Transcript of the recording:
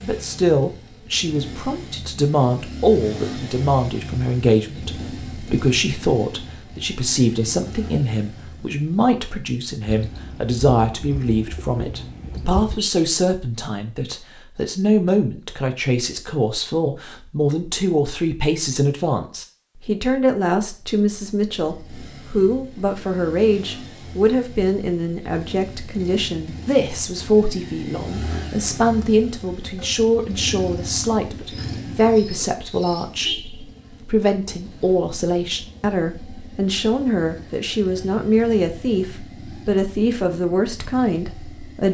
But still she was prompted to demand all that he demanded from her engagement, because she thought that she perceived a something in him which might produce in him a desire to be relieved from it. The path was so serpentine that at no moment could I trace its course for more than 2 or 3 paces in advance. He turned at last to Mrs. Mitchell, who, but for her rage, would have been in an abject condition. This was 40 feet long, and spanned the interval between shore and shore with a slight but very perceptible arch, preventing all oscillation. And shown her that she was not merely a thief, but a thief of the worst kind, a